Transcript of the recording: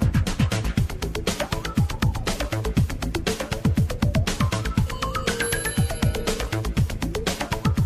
(no speech)